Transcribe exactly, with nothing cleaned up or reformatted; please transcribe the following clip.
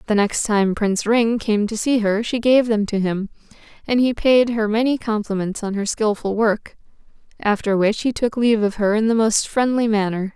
The next time Prince Ring came to see her, she gave them to him, and he paid her many compliments on her skillful work, after which he took leave of her in the most friendly manner,